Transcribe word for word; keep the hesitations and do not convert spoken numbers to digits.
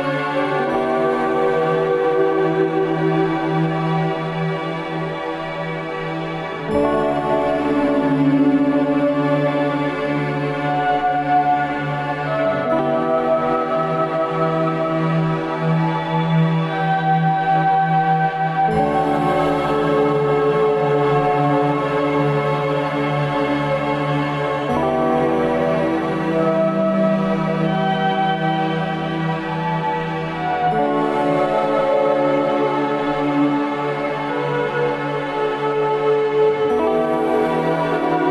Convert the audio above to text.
(no speech)